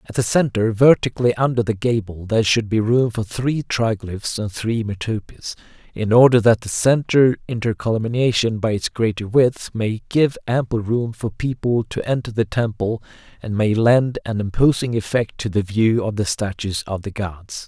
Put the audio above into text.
At the center, vertically under the gable, there should be room for 3 triglyphs and 3 metopes, in order that the center intercolumniation by its greater width may give ample room for people to enter the temple and may lend an imposing effect to the view of the statues of the gods.